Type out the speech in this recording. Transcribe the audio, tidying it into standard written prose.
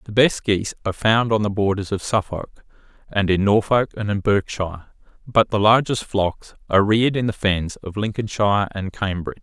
The best geese are found on the borders of Suffolk, and in Norfolk and in Berkshire, but the largest flocks are reared in the fens of Lincolnshire and Cambridge.